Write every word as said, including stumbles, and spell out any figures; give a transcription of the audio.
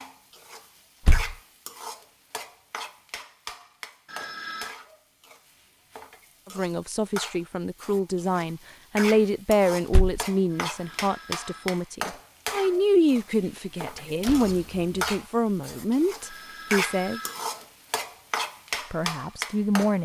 Covering of sophistry from the cruel design, and laid it bare in all its meanness and heartless deformity. "I knew you couldn't forget him when you came to think for a moment," he said. Perhaps through the morning